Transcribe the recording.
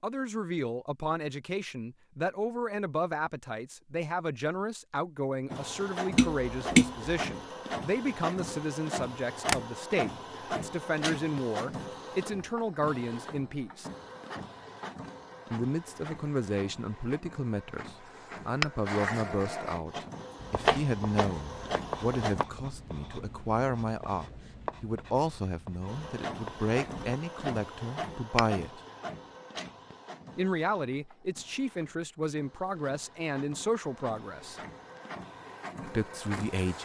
Others reveal, upon education, that over and above appetites, they have a generous, outgoing, assertively courageous disposition. They become the citizen subjects of the state, its defenders in war, its internal guardians in peace. In the midst of a conversation on political matters, Anna Pavlovna burst out. If he had known what it had cost me to acquire my art, he would also have known that it would break any collector to buy it. In reality, its chief interest was in progress and in social progress. Through the ages.